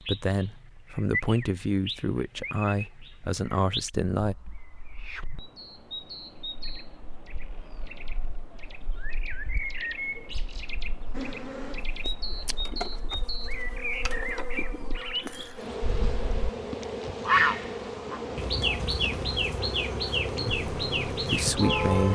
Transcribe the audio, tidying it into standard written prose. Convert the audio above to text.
But then, from the point of view through which I, as an artist in life, sweet rain,